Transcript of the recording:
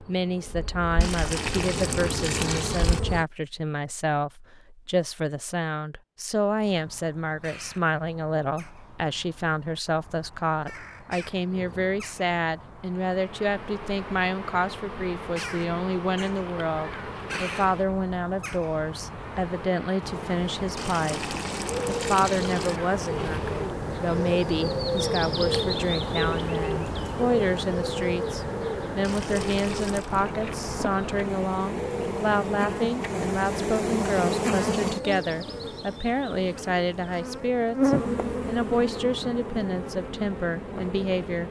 Many's the time I repeated the verses in the 7th chapter to myself, just for the sound. "So I am," said Margaret, smiling a little, as she found herself thus caught. "I came here very sad, and rather to have to think my own cause for grief was the only one in the world." Her father went out of doors, evidently to finish his pipe. Her father never was a drunkard, though maybe he's got worse for drink now and then. Loiters in the streets, men with their hands in their pockets, sauntering along, loud laughing, and loud-spoken girls clustered together, apparently excited to high spirits, and a boisterous independence of temper and behavior.